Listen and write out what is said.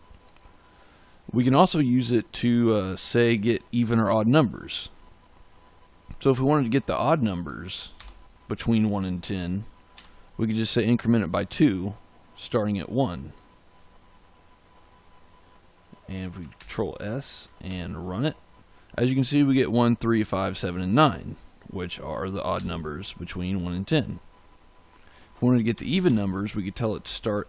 We can also use it to, say, get even or odd numbers. So if we wanted to get the odd numbers between 1 and 10, we could just say increment it by 2, starting at 1. And if we Control S and run it, as you can see, we get 1, 3, 5, 7, and 9, which are the odd numbers between 1 and 10. If we wanted to get the even numbers, we could tell it to start